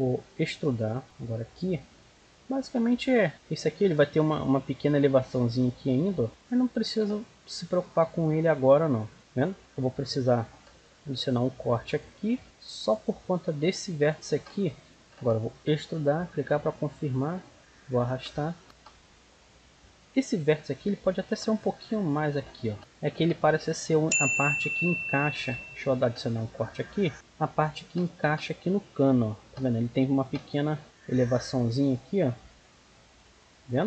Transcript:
Vou extrudar agora aqui. Basicamente esse aqui ele vai ter uma pequena elevaçãozinha aqui ainda, mas não precisa se preocupar com ele agora não. Tá vendo? Eu vou precisar adicionar um corte aqui só por conta desse vértice aqui. Agora eu vou extrudar, clicar para confirmar, vou arrastar. Esse vértice aqui ele pode até ser um pouquinho mais aqui, ó. É que ele parece ser a parte que encaixa. Deixa eu adicionar um corte aqui. A parte que encaixa aqui no cano, ó. Tá vendo? Ele tem uma pequena elevaçãozinha aqui, ó. Tá vendo?